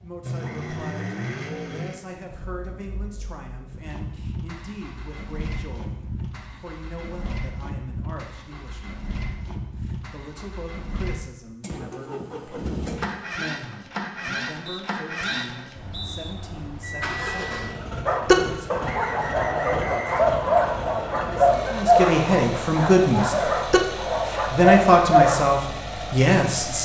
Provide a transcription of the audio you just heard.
Mozart replied, "Yes, I have heard of England's triumph, and indeed with great joy, for you know well that I am an arch Englishman." The Little Book of Criticism never repeats. Mannheim, November 13, 1777. Music I sometimes get a headache from good music. Then I thought to myself, yes,